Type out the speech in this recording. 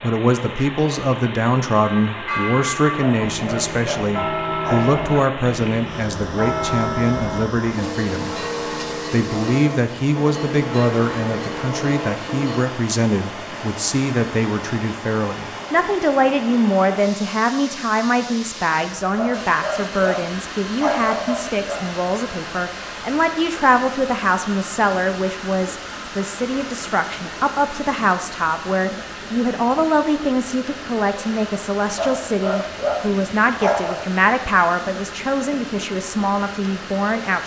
But it was the peoples of the downtrodden, war-stricken nations especially, who looked to our president as the great champion of liberty and freedom. They believed that he was the big brother and that the country that he represented would see that they were treated fairly. Nothing delighted you more than to have me tie my grease bags on your backs or burdens, give you hats and sticks and rolls of paper, and let you travel through the house from the cellar, which was the city of destruction, up to the housetop, where you had all the lovely things you could collect to make a celestial city who was not gifted with dramatic power, but was chosen because she was small enough to be born out